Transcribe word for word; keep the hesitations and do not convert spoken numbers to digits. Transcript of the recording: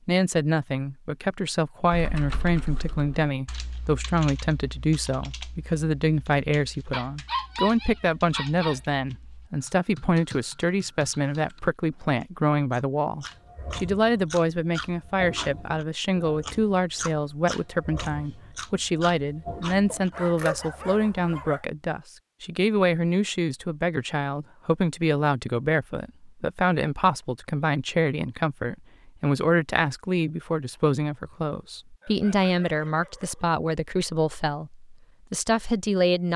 Nan said nothing, but kept herself quiet and refrained from tickling Demi, though strongly tempted to do so, because of the dignified airs he put on. "Go and pick that bunch of nettles then," and Stuffy pointed to a sturdy specimen of that prickly plant growing by the wall. She delighted the boys by making a fire ship out of a shingle with two large sails wet with turpentine, which she lighted, and then sent the little vessel floating down the brook at dusk. She gave away her new shoes to a beggar child, hoping to be allowed to go barefoot, but found it impossible to combine charity and comfort, and was ordered to ask leave before disposing of her clothes. Feet in diameter marked the spot where the crucible fell. The stuff had delayed